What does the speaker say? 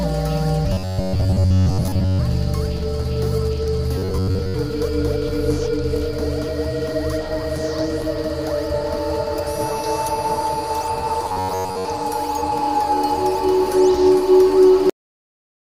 (no speech)